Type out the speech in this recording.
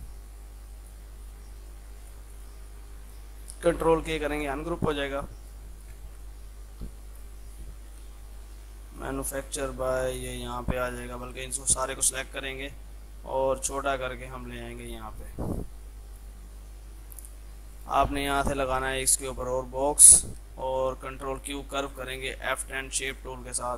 Control के करेंगे ungroup हो जाएगा। मैन्युफैक्चर बाय ये यहाँ पे आ जाएगा, बल्कि इनको सारे को सिलेक्ट करेंगे और छोटा करके हम ले आएंगे यहाँ पे। आपने यहाँ से लगाना है इसके ऊपर और बॉक्स, और कंट्रोल क्यू कर्व करेंगे F10 शेप टूल के साथ।